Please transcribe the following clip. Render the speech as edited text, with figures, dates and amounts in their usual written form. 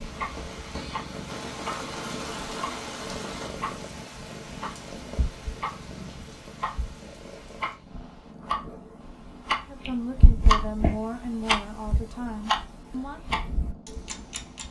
I'm looking for them more and more all the time. What?